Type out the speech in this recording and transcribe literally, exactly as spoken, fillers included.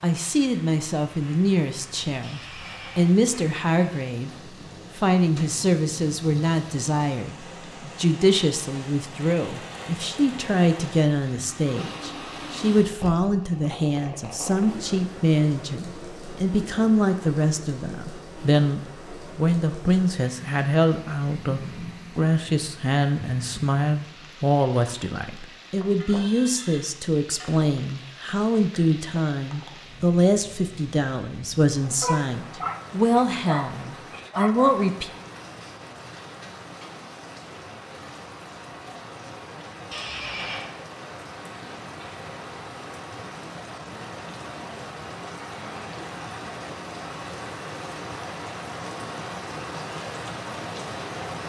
I seated myself in the nearest chair, and Mister Hargrave, finding his services were not desired, judiciously withdrew. If she tried to get on the stage, she would fall into the hands of some cheap manager and become like the rest of them. Then, when the princess had held out a gracious hand and smiled, all was delight. It would be useless to explain how in due time the last fifty dollars was in sight. Well, hell, I won't repeat.